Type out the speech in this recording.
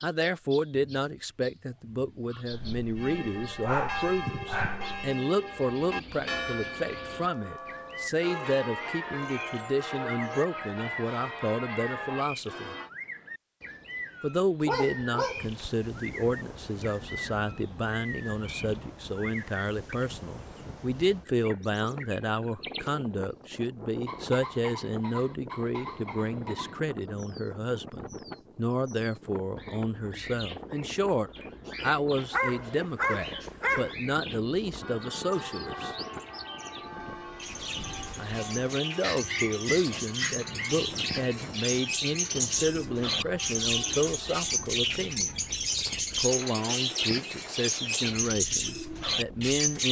I therefore did not expect that the book would have many readers or approvers, and looked for little practical effect from it, save that of keeping the tradition unbroken of what I thought a better philosophy. For though we did not consider the ordinances of society binding on a subject so entirely personal, we did feel bound that our conduct should be such as in no degree to bring discredit on her husband, nor therefore on herself. In short, I was a Democrat, but not the least of a socialist. I have never indulged the illusion that the books had made any considerable impression on philosophical opinion, prolonged through successive generations, that men